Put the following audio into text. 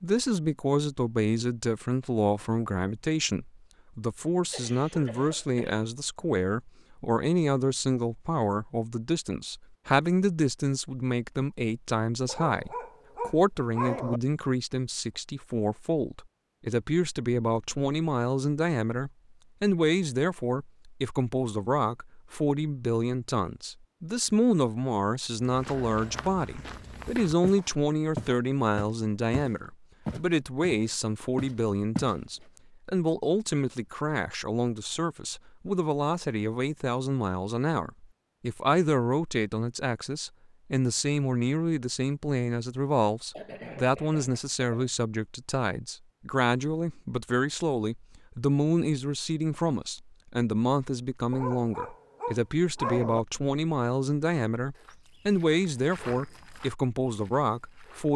This is because it obeys a different law from gravitation. The force is not inversely as the square or any other single power of the distance. Having the distance would make them 8 times as high. Quartering it would increase them 64-fold. It appears to be about 20 miles in diameter and weighs, therefore, if composed of rock, 40 billion tons. This moon of Mars is not a large body. It is only 20 or 30 miles in diameter, but it weighs some 40 billion tons and will ultimately crash along the surface with a velocity of 8,000 miles an hour. If either rotate on its axis in the same or nearly the same plane as it revolves, that one is necessarily subject to tides. Gradually, but very slowly, the moon is receding from us, and the month is becoming longer. It appears to be about 20 miles in diameter and weighs, therefore, if composed of rock,